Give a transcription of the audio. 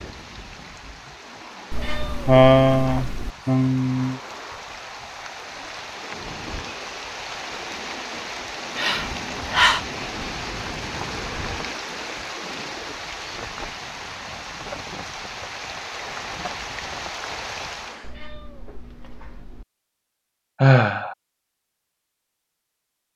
(no speech)